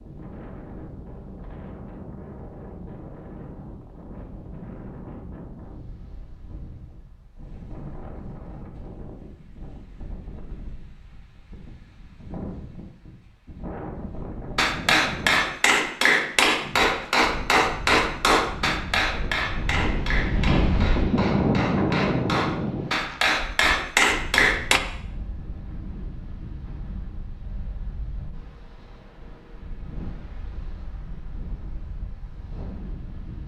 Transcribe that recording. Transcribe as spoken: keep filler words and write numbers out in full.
(no speech)